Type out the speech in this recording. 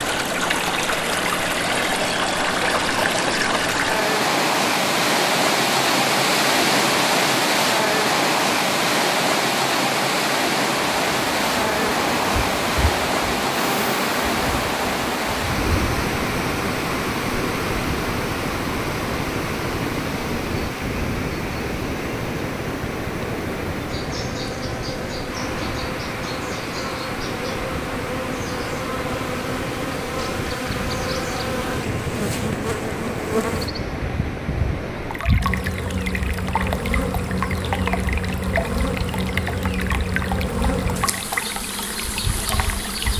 (no speech)